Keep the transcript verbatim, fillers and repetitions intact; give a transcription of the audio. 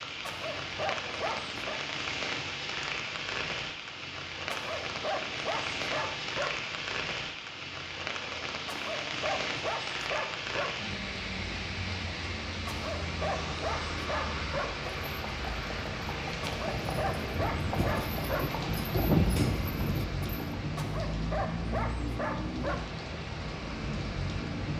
(no speech)